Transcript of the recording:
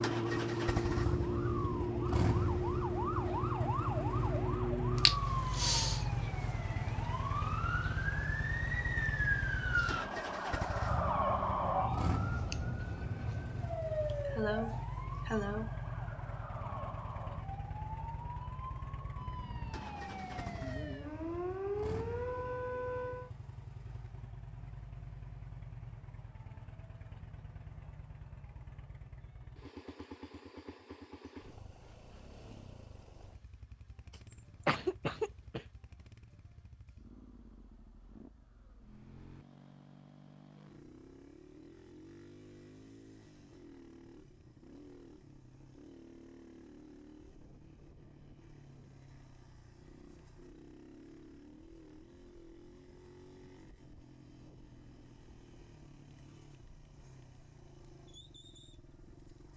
Hello? Hello?